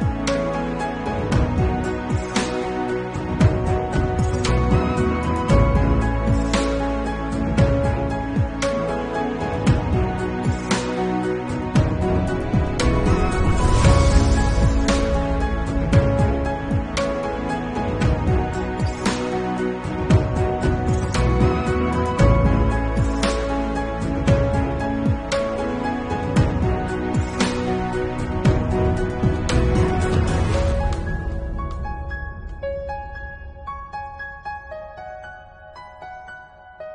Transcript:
(no speech)